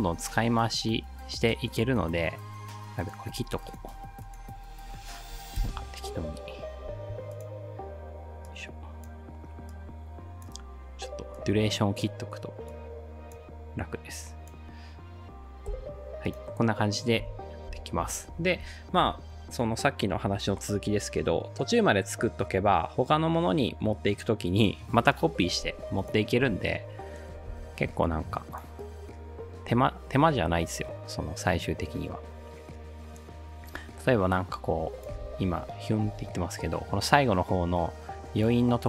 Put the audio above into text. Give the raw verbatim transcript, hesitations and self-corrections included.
どんどん使い回ししていけるので、やべ、これ切っとこう。なんか適当に。よいしょ。ちょっと、デュレーションを切っとくと楽です。はい。こんな感じでできます。で、まあ、そのさっきの話の続きですけど、途中まで作っとけば他のものに持っていくときにまたコピーして持っていけるんで、結構なんか手間手間じゃないですよ、その最終的には。例えばなんかこう今ヒュンって言ってますけど、この最後の方の余韻のと